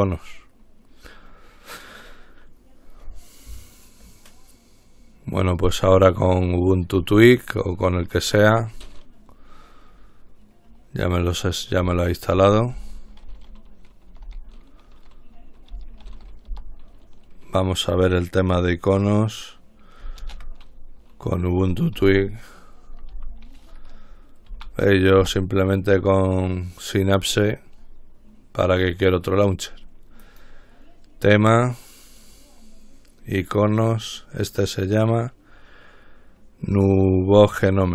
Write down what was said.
Bueno, pues ahora con Ubuntu Tweak o con el que sea, ya me lo he instalado. Vamos a ver el tema de iconos con Ubuntu Tweak. Yo simplemente con Synapse, para que quiero otro launcher. Tema, iconos, este se llama Nubogenome.